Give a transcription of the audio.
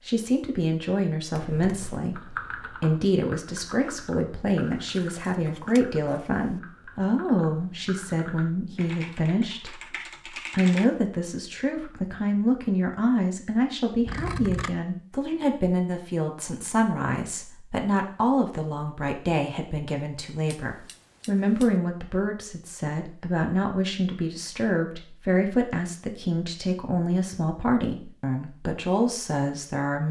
She seemed to be enjoying herself immensely. Indeed, it was disgracefully plain that she was having a great deal of fun. "Oh," she said when he had finished, "I know that this is true from the kind look in your eyes, and I shall be happy again." Gillian had been in the field since sunrise, but not all of the long bright day had been given to labor. Remembering what the birds had said about not wishing to be disturbed, Fairyfoot asked the king to take only a small party. "But Jules says there are